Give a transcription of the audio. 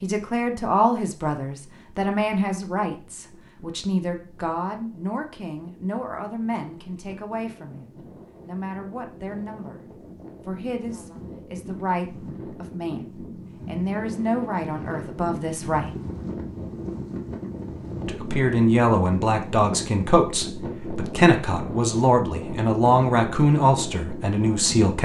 He declared to all his brothers that a man has rights, which neither God nor king nor other men can take away from him, no matter what their number. For his is the right of man, and there is no right on earth above this right. Two appeared in yellow and black dogskin coats, but Kennicott was lordly in a long raccoon ulster and a new seal cap.